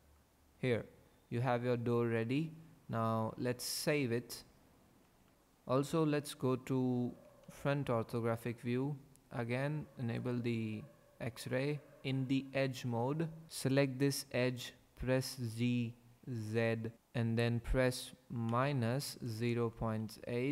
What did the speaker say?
Here you have your door ready. Now let's save it. Also let's go to front orthographic view. Again enable the X-ray. In the edge mode, select this edge, press Z, and then press -0.8